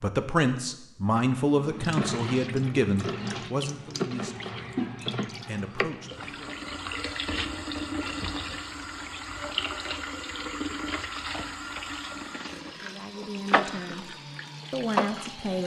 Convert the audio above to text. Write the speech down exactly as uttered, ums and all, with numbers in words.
But the prince, mindful of the counsel he had been given, wasn't the least afraid, and approached them. Raggedy in return, the one out to pay